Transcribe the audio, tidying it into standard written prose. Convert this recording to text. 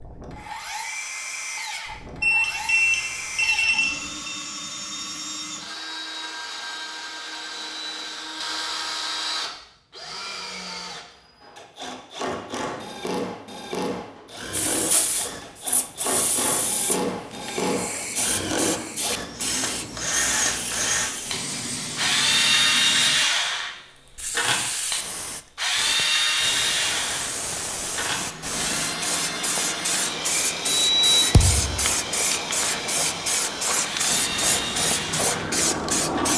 (no speech)